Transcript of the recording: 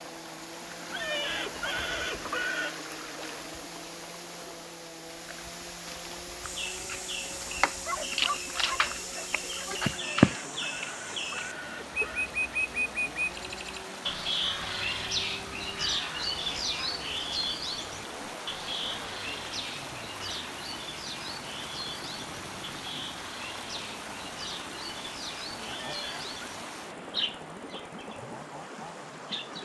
(no speech)